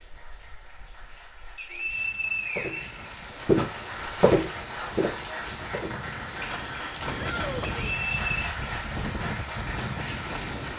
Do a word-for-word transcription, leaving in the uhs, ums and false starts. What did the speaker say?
(no speech)